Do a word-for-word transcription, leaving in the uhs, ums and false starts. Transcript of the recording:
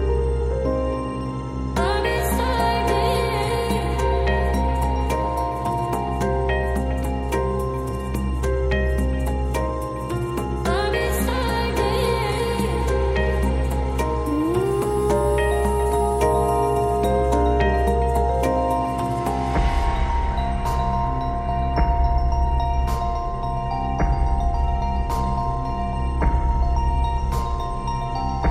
(no speech)